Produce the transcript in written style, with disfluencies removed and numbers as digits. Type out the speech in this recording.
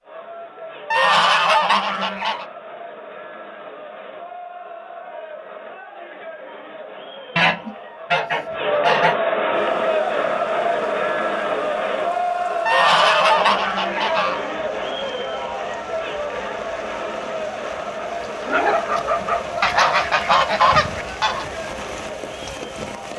(no speech)